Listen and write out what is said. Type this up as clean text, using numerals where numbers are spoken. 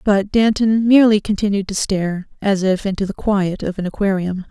But Danton merely continued to stare, as if into the quiet of an aquarium.